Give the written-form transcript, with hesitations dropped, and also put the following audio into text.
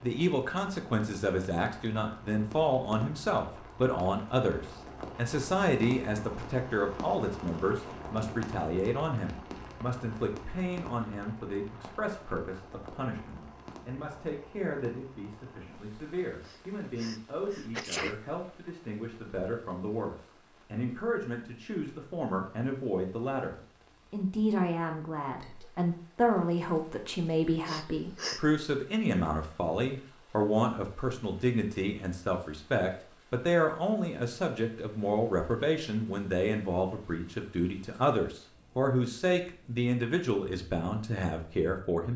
The evil consequences of his acts do not then fall on himself, but on others. And society, as the protector of all its members, must retaliate on him, must inflict pain on him for the express purpose of punishment, and must take care that it be sufficiently severe. Human beings owe to each other help to distinguish the better from the worse, and encouragement to choose the former and avoid the latter. Indeed, I am glad, and thoroughly hope that she may be happy. Proofs of any amount of folly or want of personal dignity and self-respect, but they are only a subject of moral reprobation when they involve a breach of duty to others, for whose sake the individual is bound to have care for himself.